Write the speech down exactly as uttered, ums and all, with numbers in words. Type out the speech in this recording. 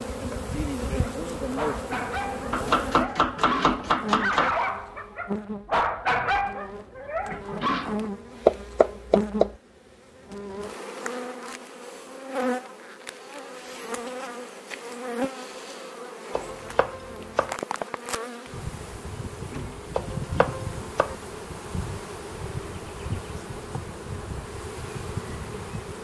(no speech)